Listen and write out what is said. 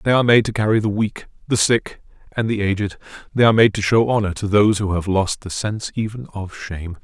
They are made to carry the weak, the sick, and the aged. They are made to show honor to those who have lost the sense even of shame.